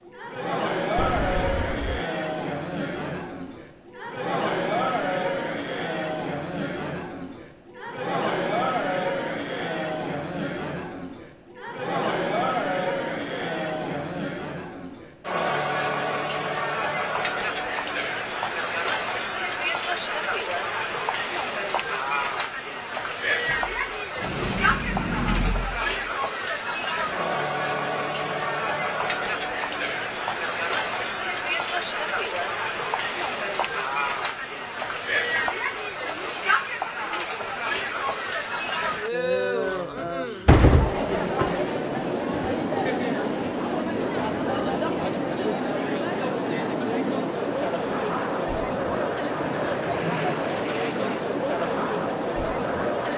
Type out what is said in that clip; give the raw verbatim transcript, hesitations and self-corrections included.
(no speech)